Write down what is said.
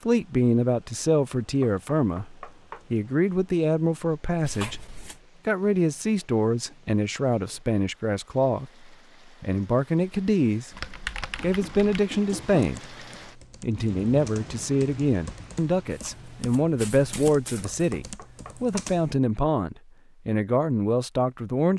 fleet being about to sail for Tierra Firma, he agreed with the admiral for a passage, got ready his sea stores and his shroud of Spanish grass cloth, and embarking at Cadiz, gave his benediction to Spain, intending never to see it again. Ducats in one of the best wards of the city, with a fountain and pond, and a garden well stocked with orange